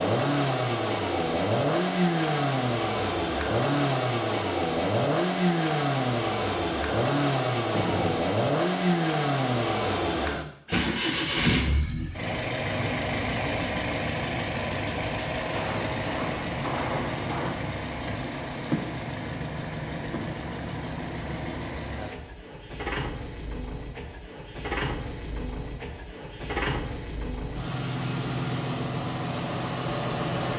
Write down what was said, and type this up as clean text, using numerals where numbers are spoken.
(no speech)